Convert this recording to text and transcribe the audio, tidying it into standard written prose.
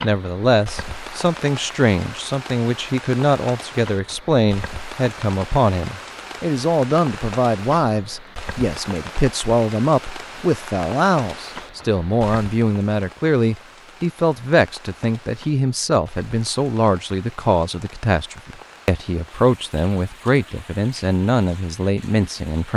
Nevertheless, something strange, something which he could not altogether explain, had come upon him. It is all done to provide wives. Yes, may the pit swallow them up with foul owls. Still more, on viewing the matter clearly, he felt vexed to think that he himself had been so largely the cause of the catastrophe. Yet he approached them with great diffidence, and none of his late mincing and